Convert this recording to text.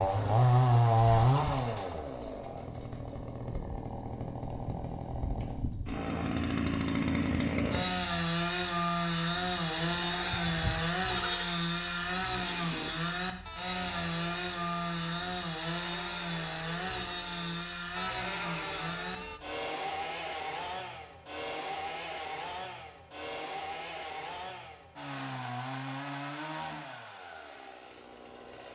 (no speech)